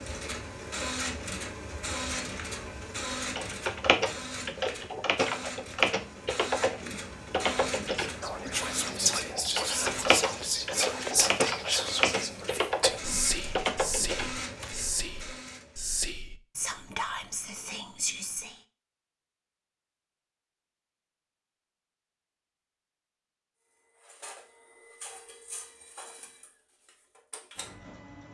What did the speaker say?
Sometimes the things you see.